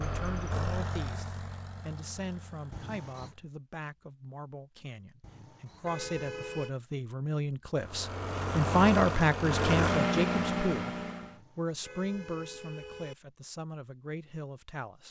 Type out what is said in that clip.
return to the northeast and descend from Kaibab to the back of Marble Canyon and cross it at the foot of the Vermilion Cliffs, and find our packers camped at Jacob's Pool, where a spring bursts from the cliff at the summit of a great hill of talus.